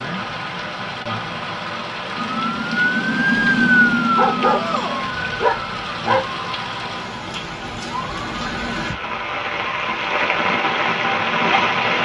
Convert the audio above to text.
(no speech)